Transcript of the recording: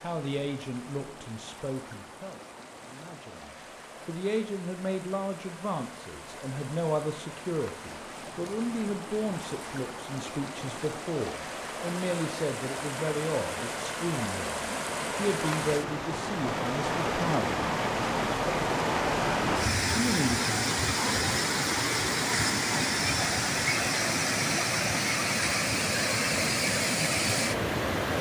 How the agent looked and spoke and felt, imagine. For the agent had made large advances and had no other security. But Undy had borne such looks and speeches before, and merely said that it was very odd, extremely odd. He had been greatly deceived by Mr. Cloud.